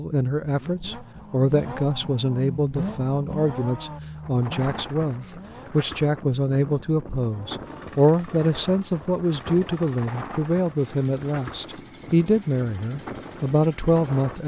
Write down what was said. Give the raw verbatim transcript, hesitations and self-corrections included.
in her efforts, or that Guss was enabled to found arguments on Jack's wealth which Jack was unable to oppose, or that a sense of what was due to the lady prevailed with him at last. He did marry her, about a twelvemonth